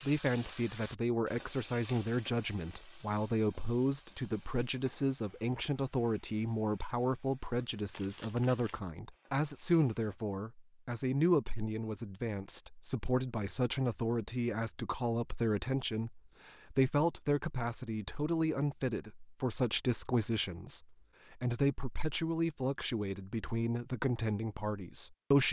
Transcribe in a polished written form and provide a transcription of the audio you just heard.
They fancied that they were exercising their judgment, while they opposed to the prejudices of ancient authority more powerful prejudices of another kind. As soon, therefore, as a new opinion was advanced, supported by such an authority as to call up their attention, they felt their capacity totally unfitted for such disquisitions, and they perpetually fluctuated between the contending parties.